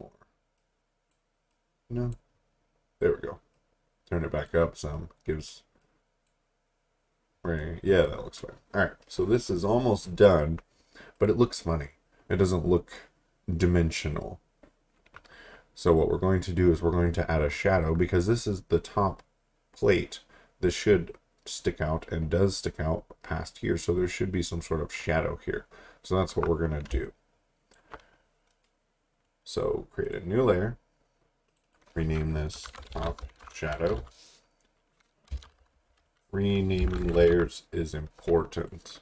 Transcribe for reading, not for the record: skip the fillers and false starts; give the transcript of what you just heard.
No. There we go. Turn it back up some. Gives... Yeah, that looks fine. Alright, so this is almost done, but it looks funny. It doesn't look dimensional. So what we're going to do is we're going to add a shadow, because this is the top plate. This should stick out, and does stick out past here, so there should be some sort of shadow here. So that's what we're going to do. So create a new layer, rename this top shadow. Renaming layers is important.